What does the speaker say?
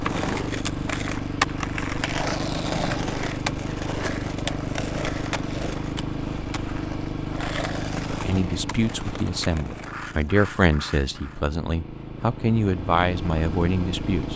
Any disputes with the assembly? My dear friend, says he pleasantly, how can you advise my avoiding disputes?